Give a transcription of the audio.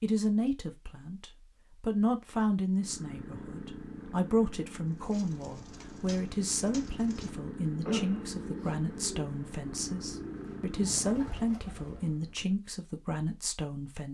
It is a native plant, but not found in this neighbourhood. I brought it from Cornwall, where it is so plentiful in the chinks of the granite stone fences.